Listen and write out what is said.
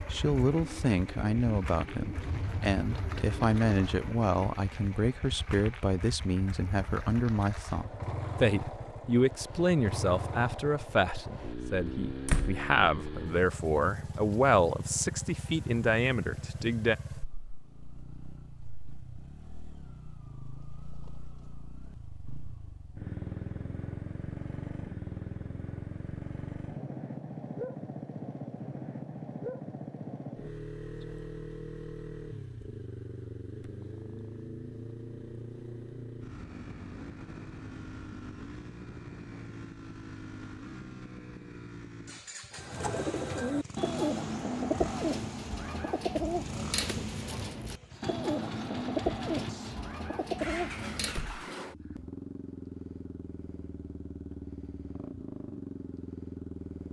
She'll little think I know about him, and, if I manage it well, I can break her spirit by this means and have her under my thumb. Fate, you explain yourself after a fashion, said he. We have, therefore, a well of 60 feet in diameter to dig down.